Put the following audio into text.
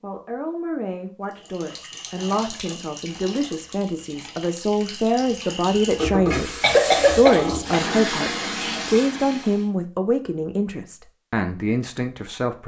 while Earl Moray watched Doris and lost himself in delicious fantasies of a soul fair as the body that shrined it. Doris, on her part, gazed on him with awakening interest. And the instinct of self